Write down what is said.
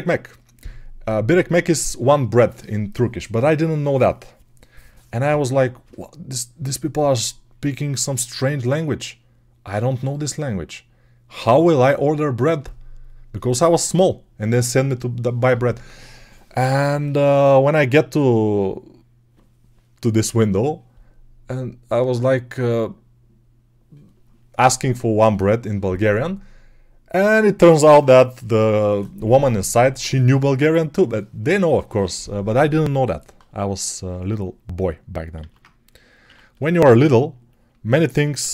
Birikmek is one bread in Turkish, but I didn't know that. And I was like, what? These people are speaking some strange language. I don't know this language. How will I order bread? Because I was small, and they sent me to buy bread. And when I get to this window, and I was like asking for one bread in Bulgarian, and it turns out that the woman inside, she knew Bulgarian too, but they know, of course, but I didn't know that. I was a little boy back then. When you are little, many things